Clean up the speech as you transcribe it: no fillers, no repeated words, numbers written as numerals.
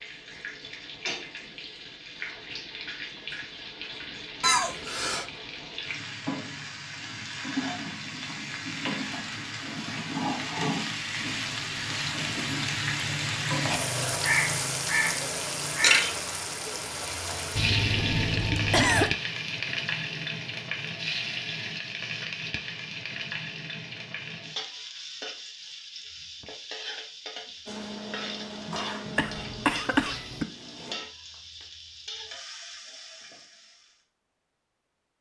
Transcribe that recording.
(no speech)